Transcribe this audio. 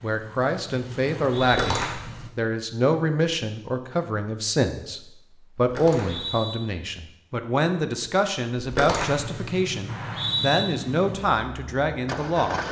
Where Christ and faith are lacking, there is no remission or covering of sins, but only condemnation. But when the discussion is about justification, then is no time to drag in the law.